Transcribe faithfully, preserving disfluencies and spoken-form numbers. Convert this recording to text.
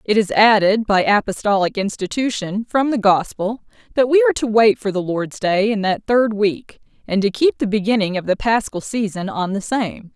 It is added by apostolic institution from the Gospel that we are to wait for the Lord's Day in that third week, and to keep the beginning of the Paschal season on the same.